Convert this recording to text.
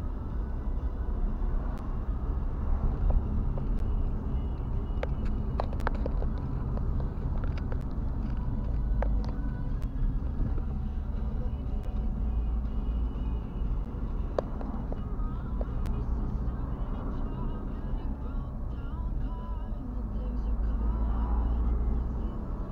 (no speech)